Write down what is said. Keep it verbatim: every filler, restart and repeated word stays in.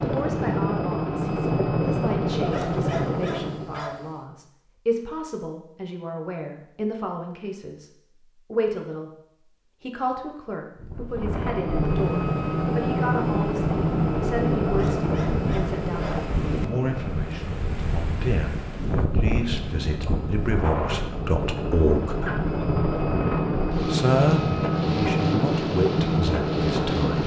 Forced by our laws, this light change, this elevation of our laws, is possible, as you are aware, in the following cases. Wait a little. He called to a clerk, who put his head in at the door, but he got up all the same, said a few words to him, and sat down. For more information on P M, please visit LibriVox dot org. Sir, we shall not wait as at this time.